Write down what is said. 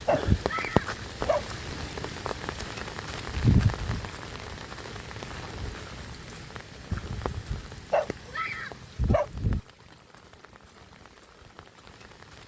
(no speech)